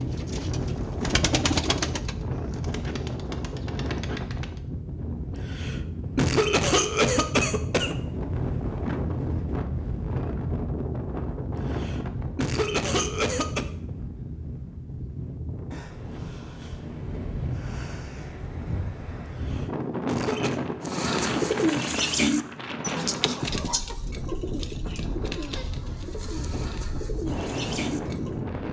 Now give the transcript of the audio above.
(no speech)